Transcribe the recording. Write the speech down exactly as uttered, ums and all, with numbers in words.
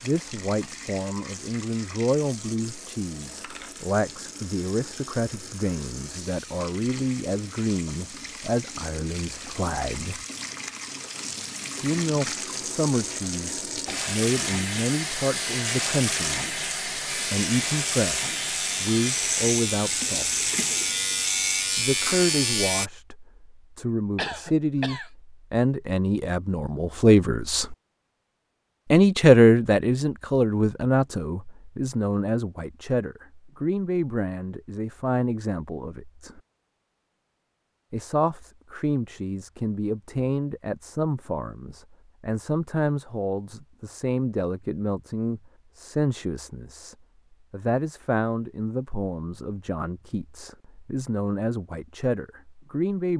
This white form of England's royal blue cheese lacks the aristocratic veins that are really as green as Ireland's flag. Windmill summer cheese, made in many parts of the country and eaten fresh, with or without salt. The curd is washed to remove acidity and any abnormal flavors. Any cheddar that isn't colored with annatto is known as white cheddar. Green Bay brand is a fine example of it. A soft cream cheese can be obtained at some farms and sometimes holds the same delicate melting sensuousness that is found in the poems of John Keats. It is known as white cheddar. Green Bay